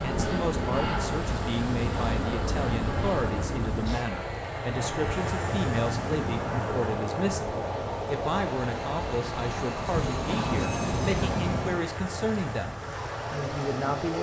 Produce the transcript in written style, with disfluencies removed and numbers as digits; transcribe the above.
Hence the most ardent search is being made by the Italian authorities into the matter, and descriptions of females lately reported as missing. If I were an accomplice I should hardly be here, making inquiries concerning them." "And if you would not be